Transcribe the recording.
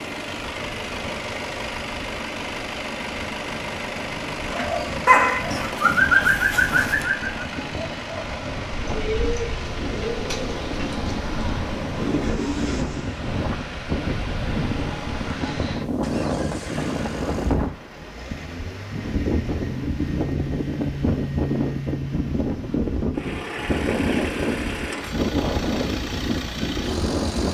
(no speech)